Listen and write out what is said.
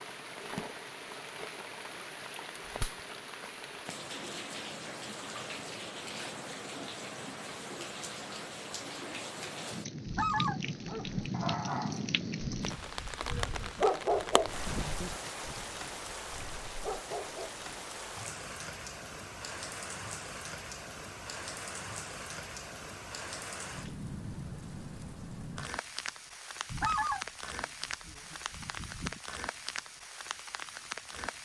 (no speech)